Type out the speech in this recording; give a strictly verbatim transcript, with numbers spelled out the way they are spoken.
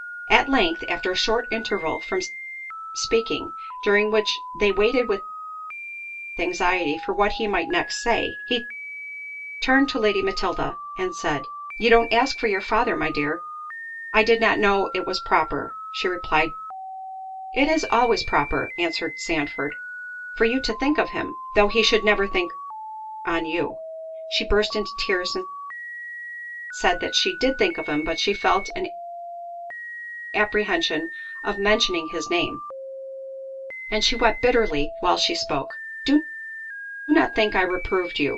At length, after a short interval from speaking, during which they waited with anxiety for what he might next say, he turned to Lady Matilda, and said, "You don't ask for your father, my dear." "I did not know it was proper," she replied. "It is always proper," answered Sandford, "for you to think of him, though he should never think on you." She burst into tears, and said that she did think of him, but she felt an apprehension of mentioning his name, and she wept bitterly while she spoke. "Do not think I reproved you.